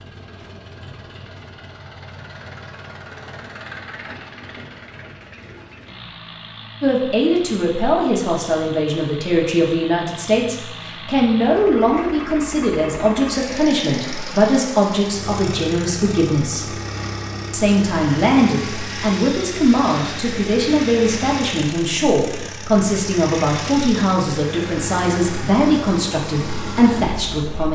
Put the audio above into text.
Who have aided to repel his hostile invasion of the territory of the United States can no longer be considered as objects of punishment, but as objects of a generous forgiveness. At the same time landed, and with his command took possession of their establishment on shore, consisting of about 40 houses of different sizes, badly constructed and thatched with palm